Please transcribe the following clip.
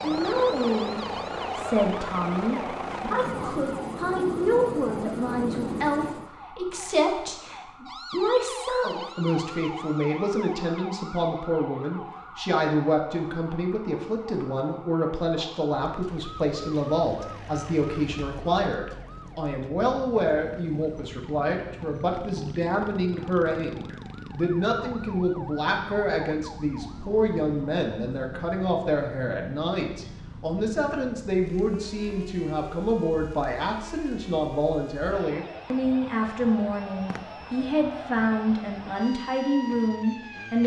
"No," said Tommy. "I couldn't find no word that rhymes with elf except myself." The most faithful maid was in attendance upon the poor woman. She either wept in company with the afflicted one, or replenished the lamp which was placed in the vault, as the occasion required. "I am well aware," Eumolpus replied, "to rebut this damning harangue, that nothing can look blacker against these poor young men than their cutting off their hair at night. On this evidence they would seem to have come aboard by accident, not voluntarily." Morning after morning, he had found an untidy room